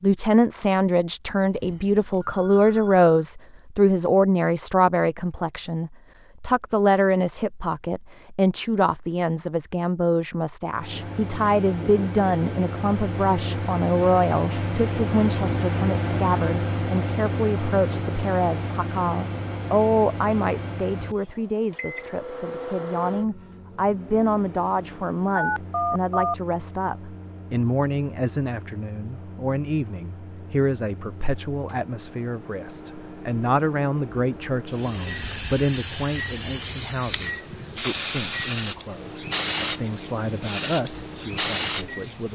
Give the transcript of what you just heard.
Lieutenant Sandridge turned a beautiful couleur de rose through his ordinary strawberry complexion, tucked the letter in his hip pocket, and chewed off the ends of his gamboge mustache. He tied his big gun in a clump of brush on a arroyo, took his Winchester from its scabbard, and carefully approached the Perez jacal. "Oh, I might stay 2 or 3 days this trip," said the kid, yawning. "I've been on the dodge for a month, and I'd like to rest up." In morning as in afternoon, or in evening, here is a perpetual atmosphere of rest, and not around the great church alone, but in the quaint and ancient houses which sink in the close. Things slide about us, geographically, with